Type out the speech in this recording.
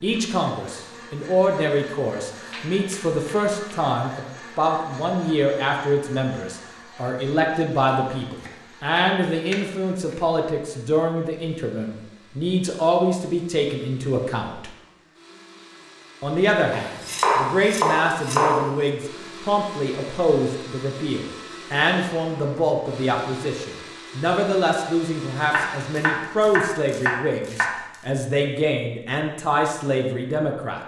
Each Congress, in ordinary course, meets for the first time about 1 year after its members are elected by the people, and the influence of politics during the interim needs always to be taken into account. On the other hand, the great mass of Northern Whigs promptly opposed the repeal and formed the bulk of the opposition, nevertheless losing perhaps as many pro-slavery Whigs as they gained anti-slavery Democrats.